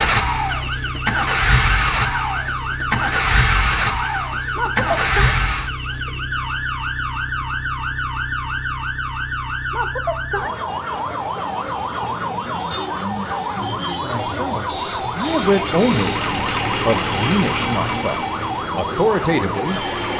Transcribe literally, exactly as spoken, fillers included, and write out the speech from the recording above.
I have read only of greenish master, authoritatively